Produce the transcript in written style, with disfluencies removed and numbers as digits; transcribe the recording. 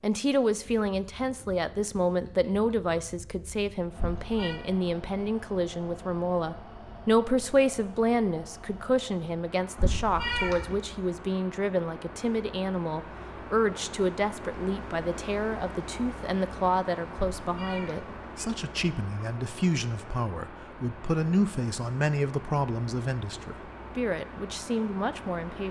and Tito was feeling intensely at this moment that no devices could save him from pain in the impending collision with Romola. No persuasive blandness could cushion him against the shock towards which he was being driven like a timid animal, urged to a desperate leap by the terror of the tooth and the claw that are close behind it. Such a cheapening and diffusion of power would put a new face on many of the problems of industry. Spirit, which seemed much more impatient